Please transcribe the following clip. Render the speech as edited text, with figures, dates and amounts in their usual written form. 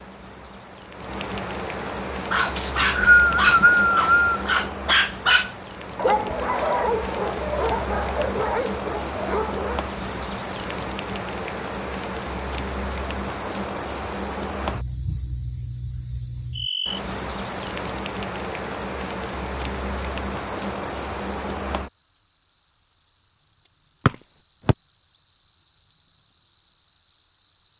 (no speech)